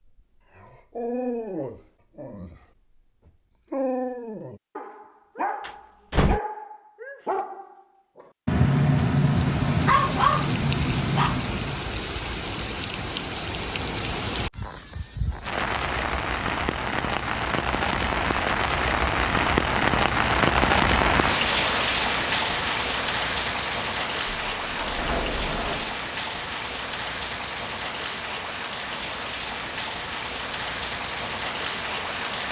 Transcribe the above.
(no speech)